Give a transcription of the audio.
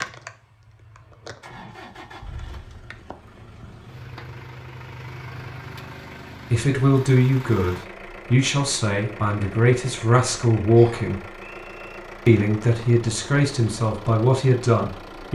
If it will do you good, you shall say, I am the greatest rascal walking. Feeling that he had disgraced himself by what he had done,